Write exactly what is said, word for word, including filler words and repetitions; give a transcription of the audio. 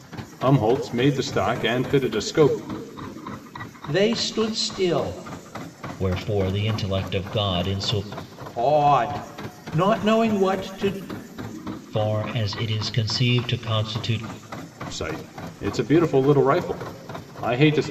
Umholtz made the stock and fitted a scope. They stood still. Wherefore the intellect of God in so awed, not knowing what to do. For as it is conceived to constitute sight, it's a beautiful little rifle. I hate to